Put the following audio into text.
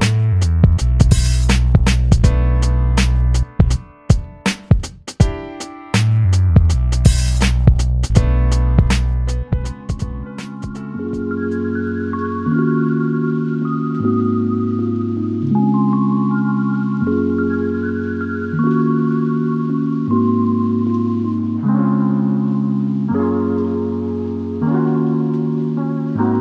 (no speech)